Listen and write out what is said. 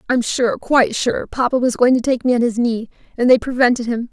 I'm sure, quite sure, Papa was going to take me on his knee, and they prevented him.